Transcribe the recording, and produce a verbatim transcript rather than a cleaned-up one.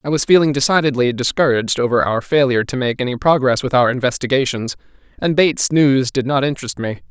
I was feeling decidedly discouraged over our failure to make any progress with our investigations, and Bates' news did not interest me.